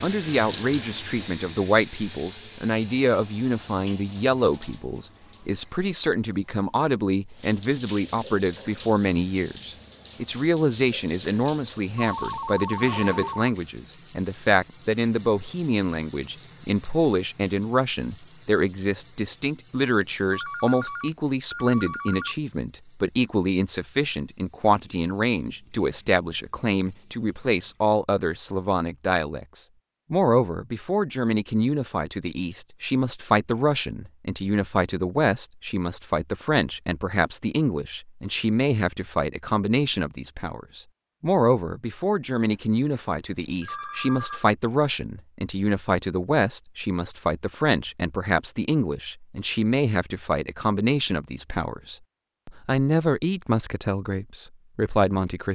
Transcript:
Under the outrageous treatment of the white peoples, an idea of unifying the yellow peoples is pretty certain to become audibly and visibly operative before many years. Its realization is enormously hampered by the division of its languages and the fact that in the Bohemian language, in Polish and in Russian, there exist distinct literatures almost equally splendid in achievement, but equally insufficient in quantity and range to establish a claim to replace all other Slavonic dialects. Moreover, before Germany can unify to the east, she must fight the Russian, and to unify to the west, she must fight the French and perhaps the English, and she may have to fight a combination of these powers. Moreover, before Germany can unify to the east, she must fight the Russian, and to unify to the west, she must fight the French and perhaps the English, and she may have to fight a combination of these powers. "I never eat muscatel grapes," replied Monte Cristo.